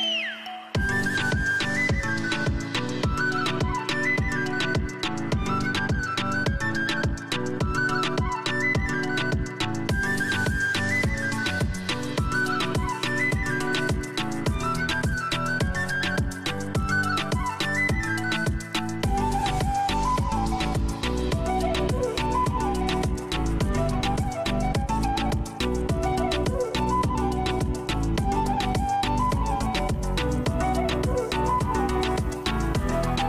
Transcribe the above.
(no speech)